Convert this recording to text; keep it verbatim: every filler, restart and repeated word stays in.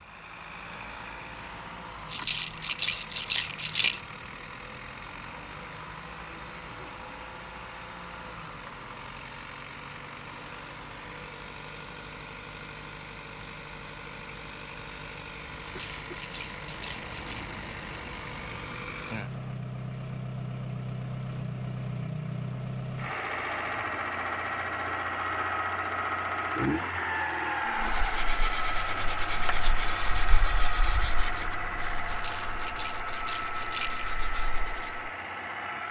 Hmm.